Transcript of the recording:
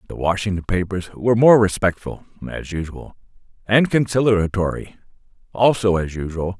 The Washington papers were more respectful, as usual, and conciliatory, also as usual,